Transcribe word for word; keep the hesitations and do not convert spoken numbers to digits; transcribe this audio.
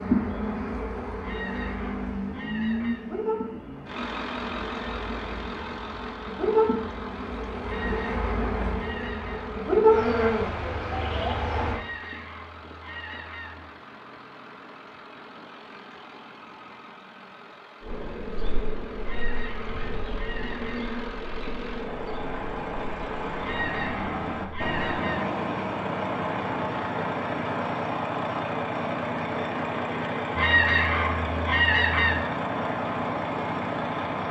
(no speech)